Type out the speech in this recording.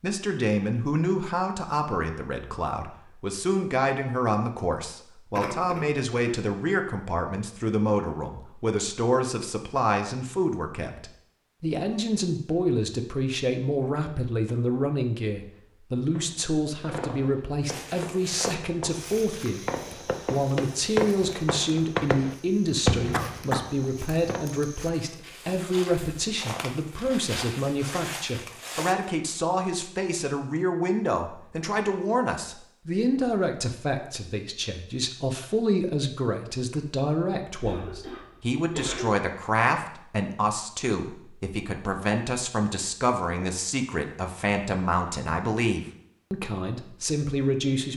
Mr. Damon, who knew how to operate the Red Cloud, was soon guiding her on the course, while Tom made his way to the rear compartments through the motorroom, where the stores of supplies and food were kept. The engines and boilers depreciate more rapidly than the running gear. The loose tools have to be replaced every second to fourth year, while the materials consumed in the industry must be repaired and replaced every repetition of the process of manufacture. Eradicate saw his face at a rear window and tried to warn us. The indirect effects of these changes are fully as great as the direct ones. He would destroy the craft and us too, if he could prevent us from discovering the secret of Phantom Mountain, I believe. Mankind simply reduces